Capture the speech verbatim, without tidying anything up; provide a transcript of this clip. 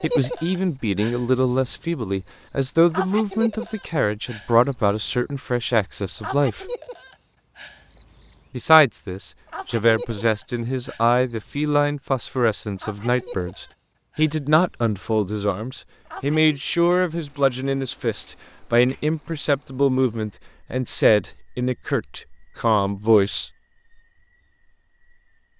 It was even beating a little less feebly, as though the movement of the carriage had brought about a certain fresh access of life. Besides this, Javert possessed in his eye the feline phosphorescence of night birds. He did not unfold his arms. He made sure of his bludgeon in his fist by an imperceptible movement, and said in a curt, calm voice: